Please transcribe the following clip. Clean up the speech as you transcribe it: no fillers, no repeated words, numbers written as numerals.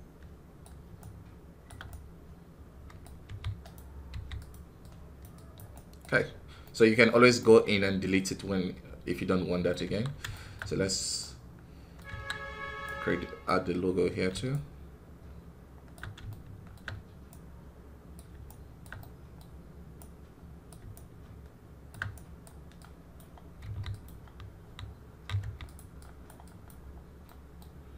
Okay, so you can always go in and delete it if you don't want that again. So let's add the logo here too.